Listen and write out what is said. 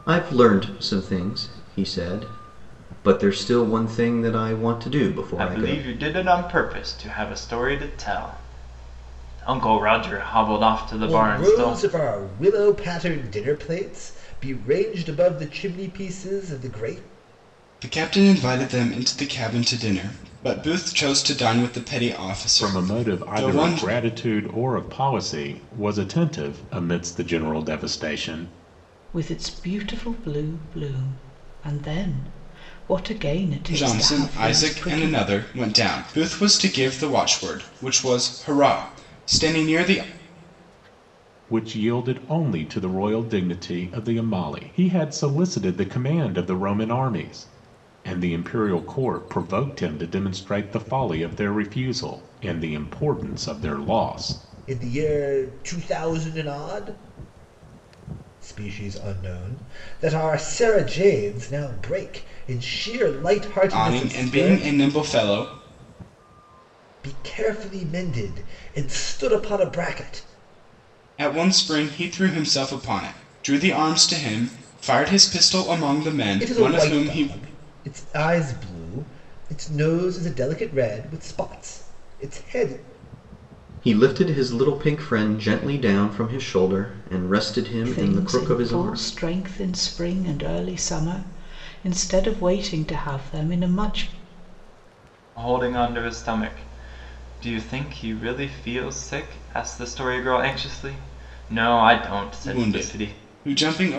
"I've learned some things," he said, "but there's still one thing that I want to do before I go." "I believe you did it on purpose, to have a story to tell." Uncle Roger hobbled off to the barn. Rows of our willow-patterned dinner plates be ranged above the chimney-pieces of the grate. The captain invited them into the cabin to dinner, but Booth chose to dine with the petty officer. From a motive either of gratitude or of policy, was attentive amidst the general devastation. With its beautiful blue bloom, and then, what again it is Johnson, Isaac, and another went down. Booth was to give the watchword, which was "Hurrah!" standing near the which yielded only to the royal dignity of the Amali. He had solicited the command of the Roman armies, and the imperial court provoked him to demonstrate the folly of their refusal and the importance of their loss. In the year 2000 and odd, species unknown, that our Sarah Janes now break in sheer light-heartedness and being a nimble fellow, be carefully mended and stood upon a bracket. At one spring he threw himself upon it, drew the arms to him, fired his pistol among the men, one of whom he... Its eyes blue, its nose is a delicate red with spots, its head... He lifted his little pink friend gently down from his shoulder and rested him in the crook of his arm. Strength in spring and early summer, instead of waiting to have them in a much... Holding on to his stomach. "Do you think he really feels sick?" asked the Story Girl anxiously. "No, I don't," said Felicity, who jumping